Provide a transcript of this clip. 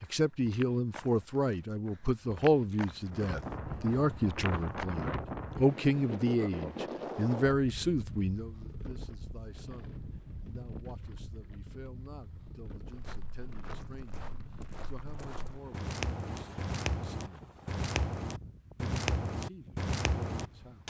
Except ye heal him forthright, I will put the whole of you to death. The Archiater replied, O King of the age, in very sooth we know that this is thy son, and thou wottest that we fail not of diligence in tending strangers, so how much more will this son? He who is his house.